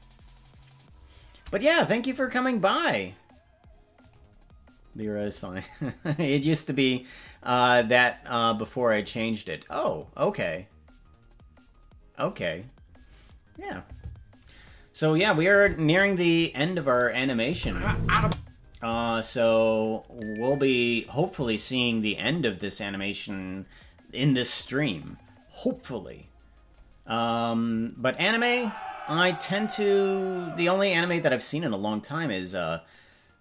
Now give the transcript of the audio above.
But yeah, thank you for coming by. Lyra is fine. It used to be that before I changed it. Oh, okay. Okay. Yeah. So yeah, we are nearing the end of our animation. So we'll be hopefully seeing the end of this animation in this stream. Hopefully. But anime, I tend to... The only anime that I've seen in a long time is